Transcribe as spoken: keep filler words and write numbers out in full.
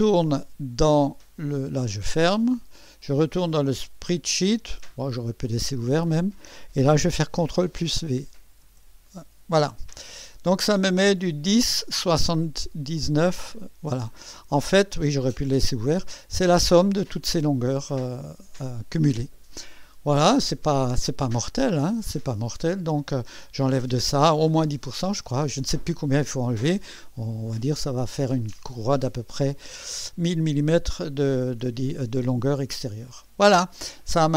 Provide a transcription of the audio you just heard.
retourne dans le... Là, je ferme. Je retourne dans le spreadsheet. Bon, j'aurais pu laisser ouvert même. Et là, je vais faire contrôle plus V. Voilà. Donc, ça me met du dix soixante-dix-neuf. Voilà. En fait, oui, j'aurais pu le laisser ouvert. C'est la somme de toutes ces longueurs euh, euh, cumulées. Voilà, c'est pas, c'est pas mortel, hein, c'est pas mortel, donc euh, j'enlève de ça au moins dix pour cent, je crois, je ne sais plus combien il faut enlever, on va dire ça va faire une courroie d'à peu près mille millimètres de, de, de longueur extérieure. Voilà, ça m'a